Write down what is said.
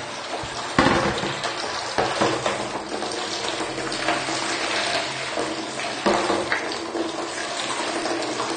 (no speech)